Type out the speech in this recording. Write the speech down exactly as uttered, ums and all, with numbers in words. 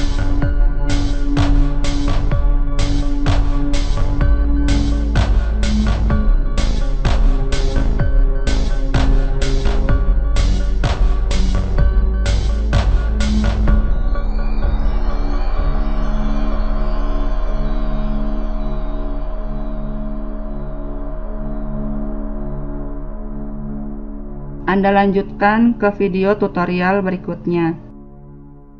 Anda lanjutkan ke video tutorial berikutnya.